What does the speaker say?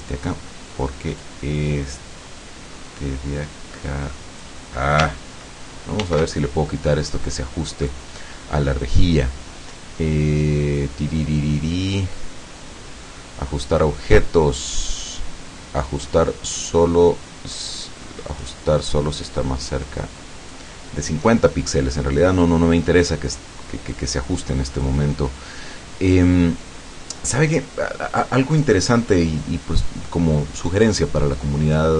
de acá, porque este de acá, vamos a ver si le puedo quitar esto que se ajuste a la rejilla. Ajustar objetos, ajustar solo si está más cerca de 50 píxeles. En realidad no me interesa que se ajuste en este momento. ¿Sabe qué? Algo interesante y pues como sugerencia para la comunidad